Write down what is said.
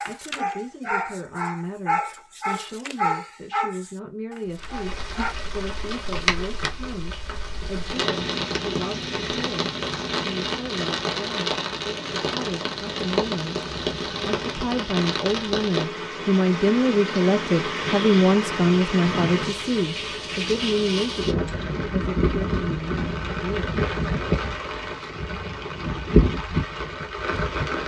I could have reasoned with her on the matter, and shown her that she was not merely a thief, but a thief of the worst kind, a Jew who robbed the poor, and the children of the ground, the cottage up the mainland, occupied by an old woman, whom I dimly recollected having once gone with my father to see, a good many years ago, as it appeared to me now.